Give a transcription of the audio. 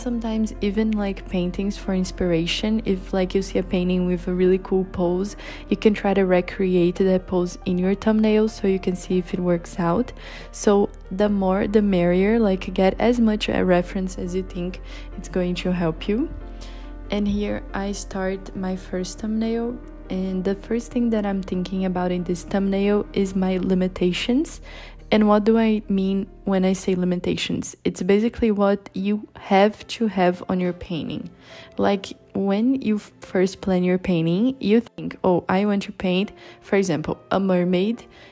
Sometimes even like paintings for inspiration, if like you see a painting with a really cool pose, you can try to recreate that pose in your thumbnail so you can see if it works out. So the more the merrier, like get as much a reference as you think it's going to help you. And here I start my first thumbnail, and the first thing that I'm thinking about in this thumbnail is my limitations. And what do I mean when I say limitations? It's basically what you have to have on your painting. Like when you first plan your painting, you think, oh, I want to paint, for example, a mermaid